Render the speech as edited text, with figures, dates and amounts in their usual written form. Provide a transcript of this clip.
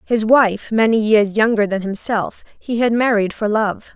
His wife, many years younger than himself, he had married for love.